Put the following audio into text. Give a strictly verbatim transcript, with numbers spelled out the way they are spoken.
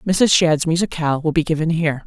Missus Shadd's musical will be given here.